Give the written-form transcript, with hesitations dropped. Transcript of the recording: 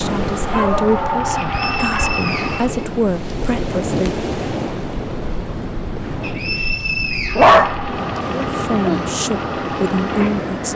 out his hand to repulse her, gasping, as it were, breathlessly. The whole frame shook with an inward